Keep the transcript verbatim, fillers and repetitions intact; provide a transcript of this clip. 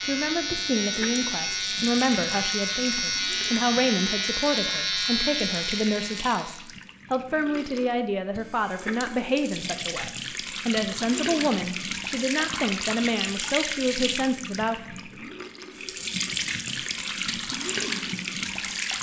She remembered the scene at the inquest, and remembered how she had fainted, and how Raymond had supported her, and taken her to the nurse's house held firmly to the idea that her father could not behave in such a way; and, as a sensible woman, she did not think that a man with so few of his senses about him